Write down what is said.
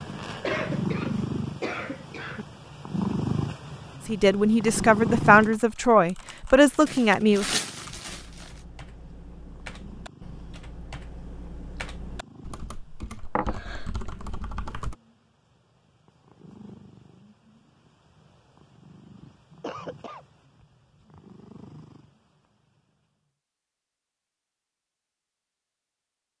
He did when he discovered the founders of Troy, but is looking at me with